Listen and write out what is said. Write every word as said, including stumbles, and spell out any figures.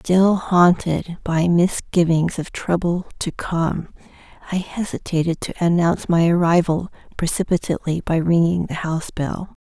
Still haunted by misgivings of trouble to come, I hesitated to announce my arrival precipitately by ringing the house bell.